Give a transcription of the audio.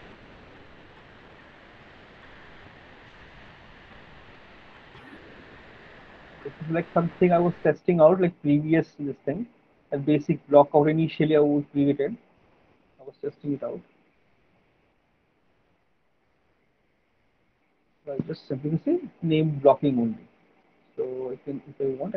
This is like something I was testing out, like previous this thing. A basic blockout initially I was created. I was testing it out. So I just simply say name blocking only. So I can, if I want,